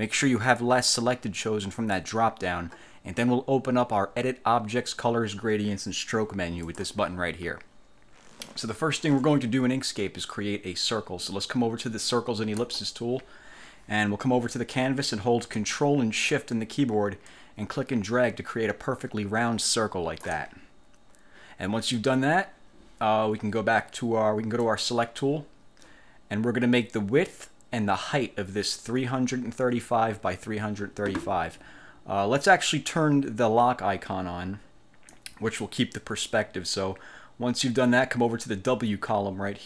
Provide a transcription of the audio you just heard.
Make sure you have last selected chosen from that drop down, and then we'll open up our Edit Objects, Colors, Gradients, and Stroke menu with this button right here. So the first thing we're going to do in Inkscape is create a circle. So let's come over to the Circles and Ellipses tool, and we'll come over to the canvas and hold Control and Shift in the keyboard and click and drag to create a perfectly round circle like that. And once you've done that, we can go to our Select tool, and we're going to make the width and the height of this 335 by 335. Let's actually turn the lock icon on, which will keep the perspective. So once you've done that, come over to the W column right